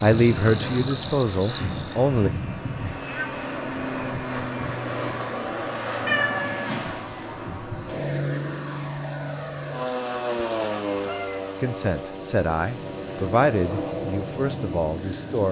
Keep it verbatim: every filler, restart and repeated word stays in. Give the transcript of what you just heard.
I leave her to your disposal only. Consent, said I, provided you first of all restore